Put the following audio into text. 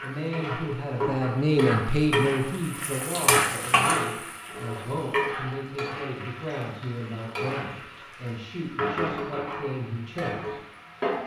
The man who had a bad name and paid no heed to the law won't make his way to the ground here in Mount Brown and shoot just what game he chose.